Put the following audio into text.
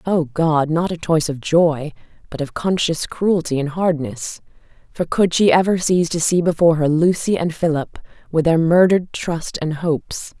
Oh God, not a choice of joy, but of conscious cruelty and hardness. For could she ever cease to see before her Lucy and Philip, with their murdered trust and hopes,